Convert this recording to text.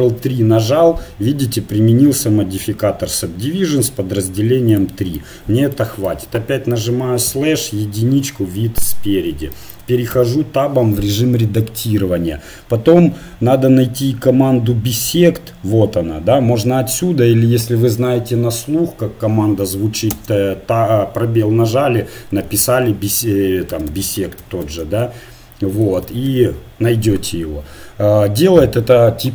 L3 нажал, видите, применился модификатор Subdivision с подразделением 3. Мне это хватит. Опять нажимаю слэш, единичку, вид спереди. Перехожу табом в режим редактирования. Потом надо найти команду bisect. Вот она, да, можно отсюда, или если вы знаете на слух, как команда звучит, пробел нажали, написали там bisect тот же, да, вот, и найдете его. Делает это типа